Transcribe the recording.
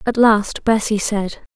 At last Bessie said,